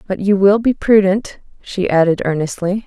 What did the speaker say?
"But you will be prudent," she added earnestly.